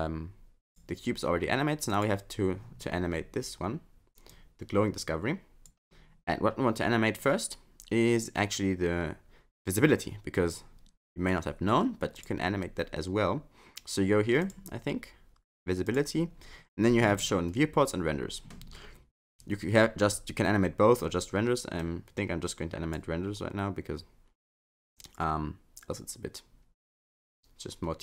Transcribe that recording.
the cube's already animated, so now we have to animate this one, the glowing discovery. And what we want to animate first is actually the visibility, because you may not have known, but you can animate that as well. So you go here, I think, visibility, and then you have shown viewports and renders. You can animate both or just renders. I think I'm just going to animate renders right now because else it's just more